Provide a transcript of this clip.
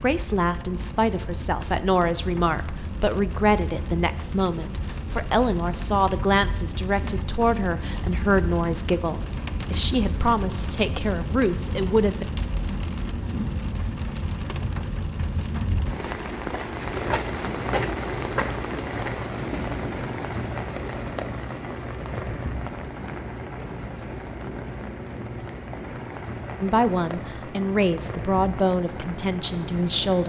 Grace laughed in spite of herself at Nora's remark, but regretted it the next moment, for Elinor saw the glances directed toward her and heard Nora's giggle. If she had promised to take care of Ruth, it would have been... by one, and raised the broad bone of contention to his shoulder.